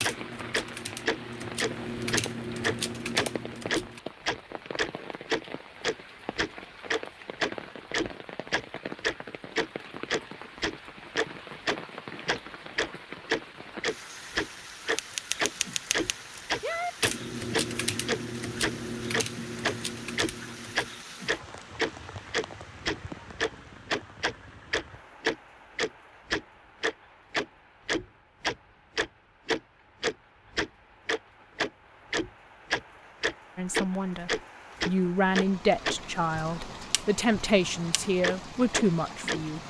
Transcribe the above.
And some wonder. You ran in debt, child. The temptations here were too much for you.